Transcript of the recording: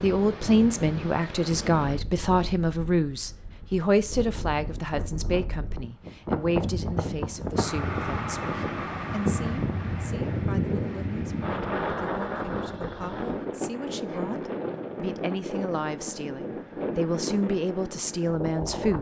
The old plainsman who acted as guide bethought him of a ruse. He hoisted a flag of the Hudson's Bay Company and waved it in the face of the Sioux without speaking. "And see, cried the little Indians, pointing with glittering finger to their papa. "See what she brought." "Beat anything alive stealing. They will soon be able to steal a man's food.